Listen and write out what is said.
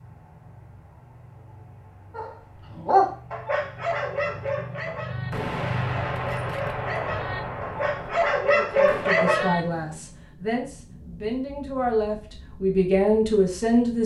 Spyglass. Thence, bending to our left, we began to ascend the